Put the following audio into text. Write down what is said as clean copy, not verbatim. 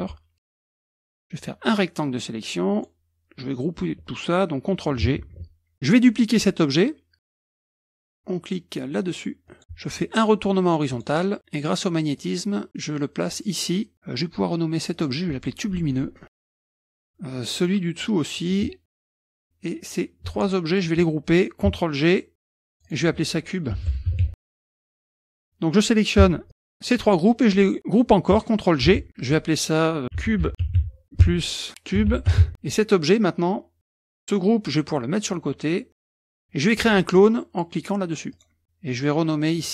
Je vais faire un rectangle de sélection, je vais grouper tout ça, donc CTRL-G. Je vais dupliquer cet objet, on clique là-dessus, je fais un retournement horizontal, et grâce au magnétisme, je le place ici. Je vais pouvoir renommer cet objet, je vais l'appeler tube lumineux. Celui du dessous aussi, et ces 3 objets, je vais les grouper, CTRL-G, et je vais appeler ça cube. Donc je sélectionne ces 3 groupes, et je les groupe encore, CTRL-G, je vais appeler ça cube plus tube, et cet objet maintenant, ce groupe, je vais pouvoir le mettre sur le côté, et je vais créer un clone en cliquant là-dessus. Et je vais renommer ici